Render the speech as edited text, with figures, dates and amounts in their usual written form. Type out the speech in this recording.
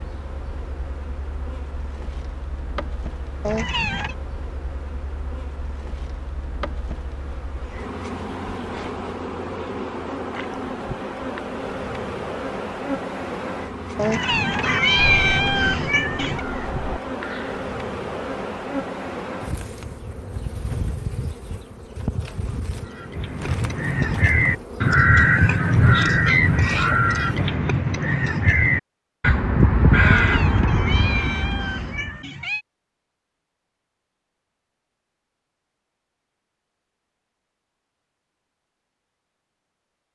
(no speech)